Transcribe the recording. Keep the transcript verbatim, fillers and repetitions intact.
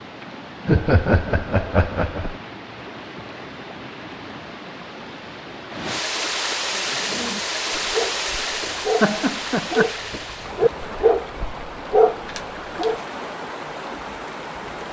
(no speech)